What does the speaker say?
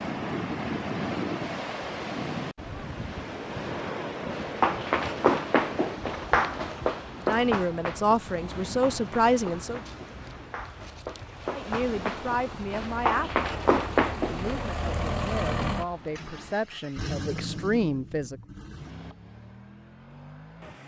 Dining room and its offerings were so surprising and so quite nearly deprived me of my appetite. The movement of the head involved a perception of extreme physical